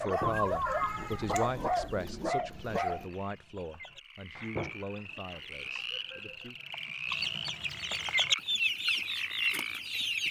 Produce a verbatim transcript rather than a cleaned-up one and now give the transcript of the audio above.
to a parlour, but his wife expressed such pleasure at the white floor and huge glowing fireplace that the